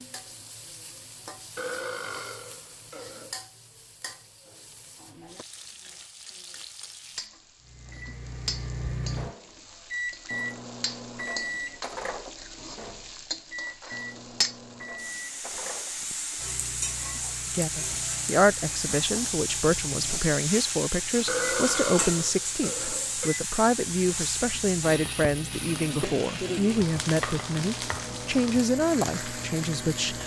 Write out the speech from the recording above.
The art exhibition, for which Bertram was preparing his 4 pictures, was to open the 16th, with a private view for specially invited friends the evening before. We have met with many changes in our life, changes which